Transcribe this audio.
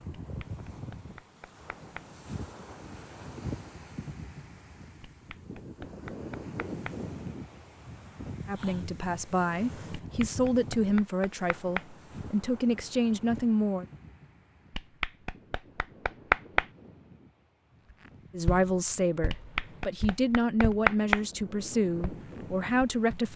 Happening to pass by, he sold it to him for a trifle, and took in exchange nothing more. His rival's saber, but he did not know what measures to pursue, or how to rectify